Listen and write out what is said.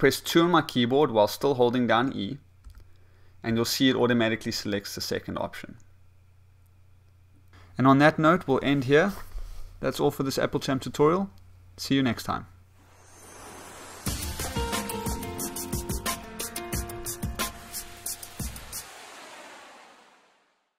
press 2 on my keyboard while still holding down E, and you'll see it automatically selects the second option. And on that note, we'll end here. That's all for this AppleChamp tutorial. See you next time.